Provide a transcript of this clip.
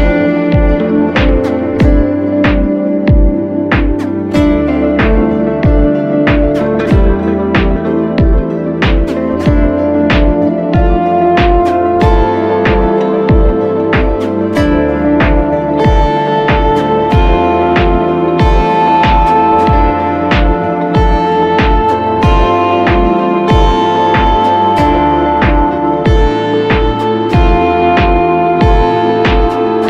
(no speech)